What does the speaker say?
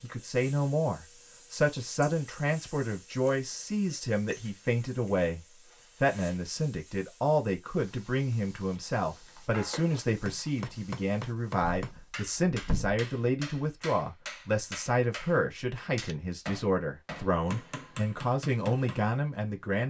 He could say no more. Such a sudden transport of joy seized him that he fainted away. Fetnah and the Syndic did all they could to bring him to himself, but as soon as they perceived he began to revive, the Syndic desired the lady to withdraw, lest the sight of her should heighten his disorder. Thrown, and causing only Ganem and the Grand